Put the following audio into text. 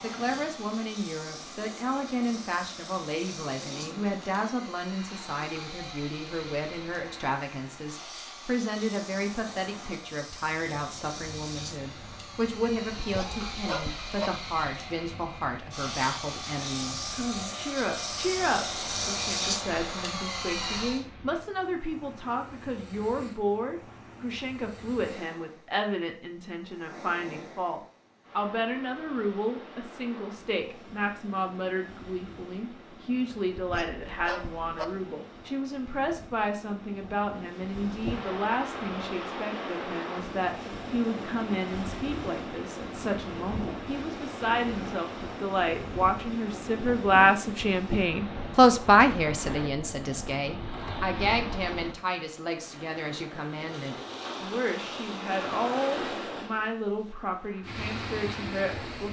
The cleverest woman in Europe, the elegant and fashionable Lady Blakeney, who had dazzled London society with her beauty, her wit, and her extravagances, presented a very pathetic picture of tired-out, suffering womanhood, which would have appealed to any but the harsh, vengeful heart of her baffled enemy. Come, cheer up, cheer up, Grushenka said persuasively. Mustn't other people talk because you're bored? Grushenka flew at him with evident intention of finding fault. I'll bet another ruble, a single stake, Maximov muttered gleefully, hugely delighted at having won a ruble. She was impressed by something about him, and indeed the last thing she expected of him was that he would come in and speak like this at such a moment. He was beside himself with delight, watching her sip her glass of champagne. Close by here, citoyen, said Desgay. I gagged him and tied his legs together as you commanded. Worse, she had all my little property transferred to her